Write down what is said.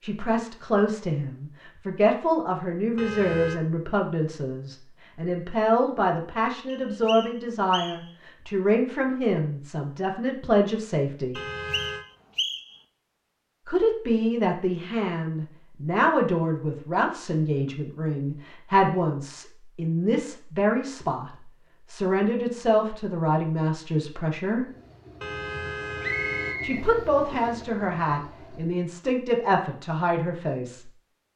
She pressed close to him, forgetful of her new reserves and repugnances, and impelled by the passionate, absorbing desire to wring from him some definite pledge of safety. Could it be that the hand, now adorned with Ralph's engagement ring, had once, in this very spot, surrendered itself to the riding master's pressure? She put both hands to her hat in the instinctive effort to hide her face.